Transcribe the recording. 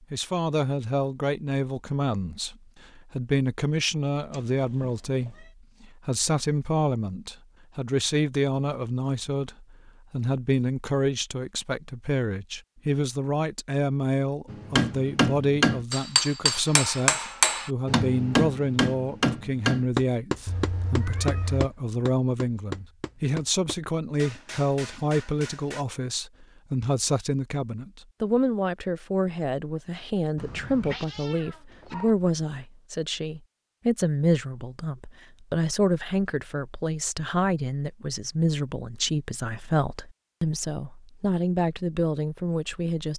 His father had held great naval commands, had been a commissioner of the Admiralty, had sat in Parliament, had received the honour of knighthood, and had been encouraged to expect a peerage. He was the right heir male of the body of that Duke of Somerset who had been brother-in-law of King Henry VIII and protector of the realm of England. He had subsequently held high political office and had sat in the cabinet. The woman wiped her forehead with a hand that trembled like a leaf. "Where was I?" said she. "It's a miserable dump, but I sort of hankered for a place to hide in that was as miserable and cheap as I felt." And so, nodding back to the building from which we had just